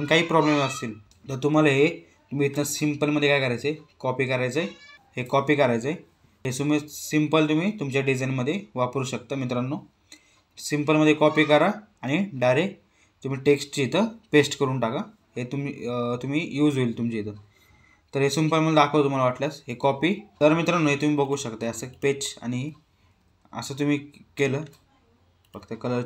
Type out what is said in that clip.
काही प्रॉब्लेम असतील तर तुम्हाला हे तुम्ही इथं सिंपलमध्ये काय करायचं आहे, कॉपी करायचं आहे, हे कॉपी करायचं आहे, हे तुम्ही सिंपल तुम्ही तुमच्या डिझाईनमध्ये वापरू शकता मित्रांनो। सिंपलमध्ये कॉपी करा आणि डायरेक्ट तुम्ही टेक्स्टची इथं पेस्ट करून टाका, हे तुम्ही यूज होईल तुमच्या इथं। तर हे सिंपलमध्ये दाखवतो तुम्हाला वाटल्यास, हे कॉपी। तर मित्रांनो हे तुम्ही बघू शकता असं पेज आणि असं तुम्ही केलं, फक्त कलर